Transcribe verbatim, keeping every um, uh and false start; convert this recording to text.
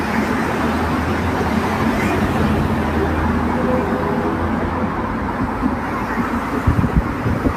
(no speech)